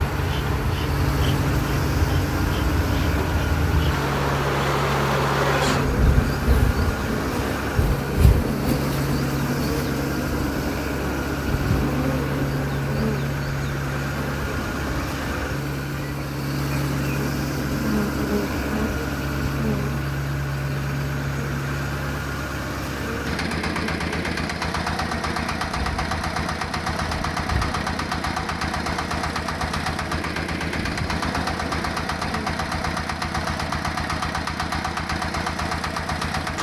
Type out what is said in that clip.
(no speech)